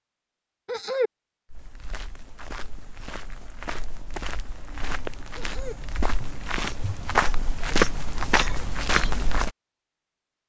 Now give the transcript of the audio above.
(no speech)